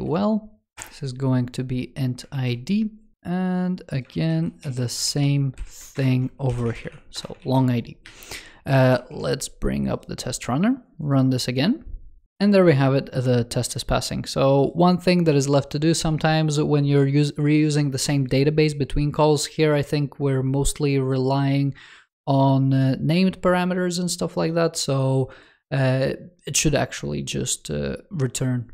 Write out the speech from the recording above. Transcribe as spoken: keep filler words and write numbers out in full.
well. This is going to be int I D. And again, the same thing over here. So long I D. Uh, let's bring up the test runner, run this again. And there we have it, the test is passing. So one thing that is left to do sometimes when you're use, reusing the same database between calls, here I think we're mostly relying on uh, named parameters and stuff like that. So uh, it should actually just uh, return